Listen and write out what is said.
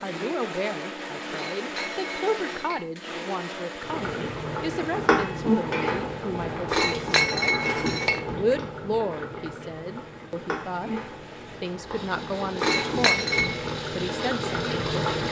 "Are you aware," I cried, "that Clover Cottage, Wandsworth Common, is the residence of the lady whom I foresee as my wife?" "Good Lord," he said, for he thought things could not go on as before, but he said something.